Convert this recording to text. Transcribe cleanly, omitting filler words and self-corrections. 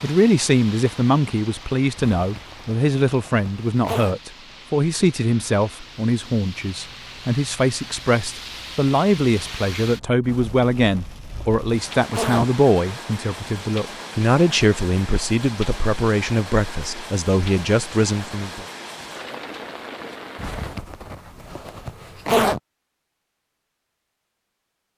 It really seemed as if the monkey was pleased to know that his little friend was not hurt, for he seated himself on his haunches, and his face expressed the liveliest pleasure that Toby was well again, or at least that was how the boy interpreted the look. He nodded cheerfully and proceeded with the preparation of breakfast, as though he had just risen from his bed.